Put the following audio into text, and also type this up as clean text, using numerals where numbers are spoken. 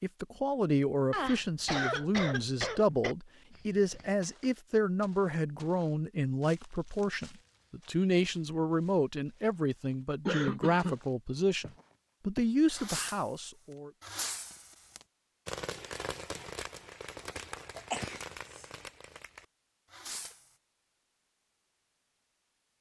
If the quality or efficiency of loons is doubled, it is as if their number had grown in like proportion. The two nations were remote in everything but geographical position. But the use of the house, or